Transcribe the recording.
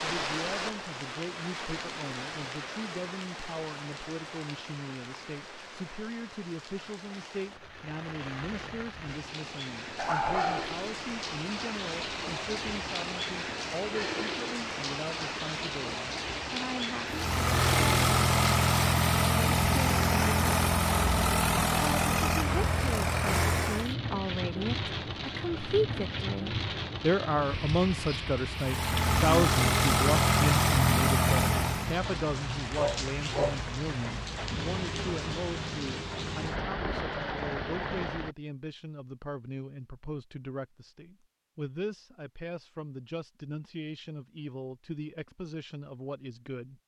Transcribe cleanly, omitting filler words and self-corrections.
The advent of the great newspaper owner was the true governing power in the political machinery of the state, superior to the officials in the state, nominating ministers and dismissing them, imposing policy and, in general, usurping sovereignty, all this secretly and without responsibility. And I am happy. All radiant, a complete victory. There are, among such guttersnipes, thousands whose luck ends in the native death, half a dozen whose luck lands them into millions, one or two at most who, on encountering such a blow, go crazy with the ambition of the parvenu and propose to direct the state. With this, I pass from the just denunciation of evil to the exposition of what is good.